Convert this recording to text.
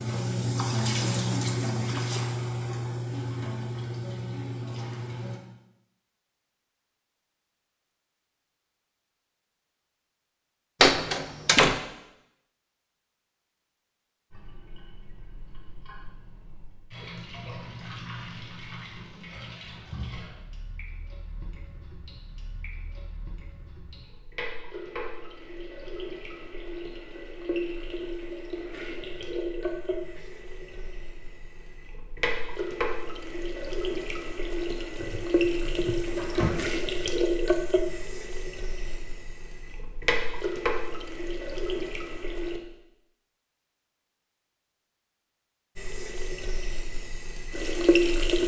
(no speech)